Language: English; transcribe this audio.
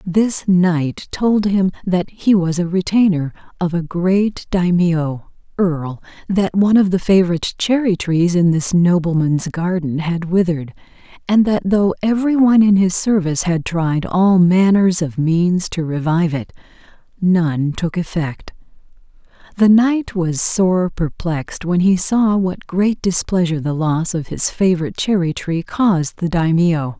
This knight told him that he was a retainer of a great daimyo, earl, that one of the favorite cherry trees in this nobleman's garden had withered, and that though everyone in his service had tried all manners of means to revive it, none took effect. The knight was sore perplexed when he saw what great displeasure the loss of his favorite cherry tree caused the daimyo.